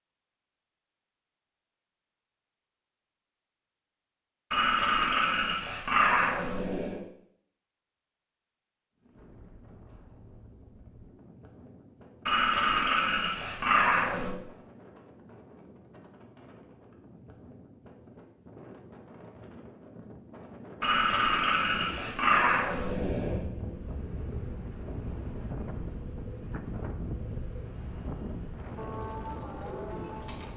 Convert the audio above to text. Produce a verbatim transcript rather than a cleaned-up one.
(no speech)